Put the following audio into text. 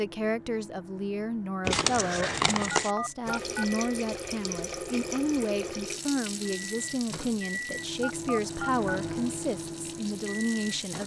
The characters of Lear nor Othello, nor Falstaff, nor yet Hamlet in any way confirm the existing opinion that Shakespeare's power consists in the delineation of